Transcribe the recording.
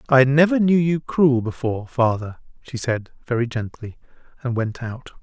"I never knew you cruel before, father," she said very gently, and went out.